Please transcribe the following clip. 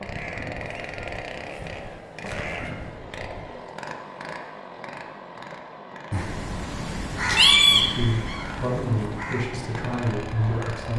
The button pushes the triangle into X.